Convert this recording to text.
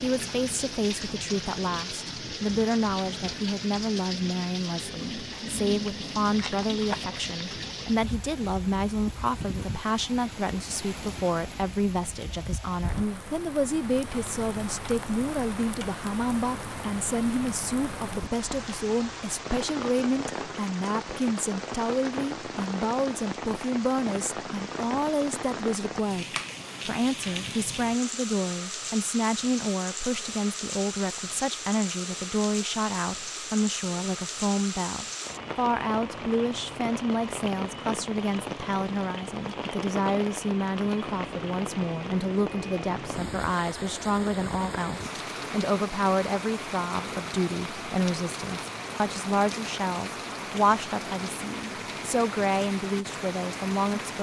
He was face to face with the truth at last, the bitter knowledge that he had never loved Marion Leslie, save with a fond brotherly affection, and that he did love Magdalene Crawford with a passion that threatened to sweep before it every vestige of his honor. Then the Wazir bade his servants take Nur al-Din to the hammam bath and send him a suit of the best of his own, a special raiment and napkins and towelry and bowls and perfume burners and all else that was required. For answer, he sprang into the dory and, snatching an oar, pushed against the old wreck with such energy that the dory shot out from the shore like a foam bell. Far out, bluish, phantom-like sails clustered against the pallid horizon, with the desire to see Magdalene Crawford once more and to look into the depths of her eyes was stronger than all else, and overpowered every throb of duty and resistance, much as larger shells washed up by the sea, so gray and bleached were they from long exposure